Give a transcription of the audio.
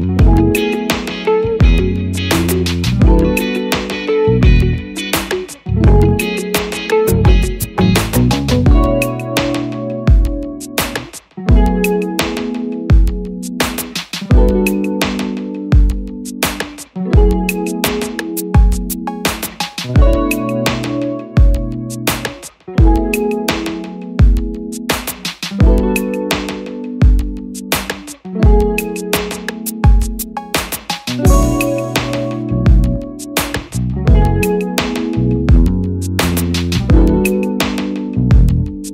(no speech)